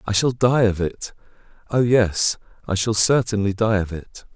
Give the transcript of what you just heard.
I shall die of it. Oh yes, I shall certainly die of it.